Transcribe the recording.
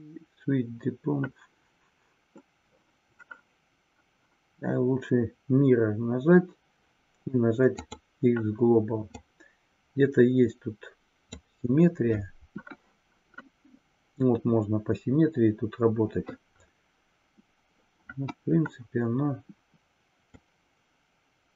suite de pompes. Лучше Mirror нажать и нажать X Global. Где-то есть тут симметрия. Вот можно по симметрии тут работать. Ну, в принципе, она